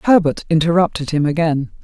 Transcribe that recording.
Herbert interrupted him again.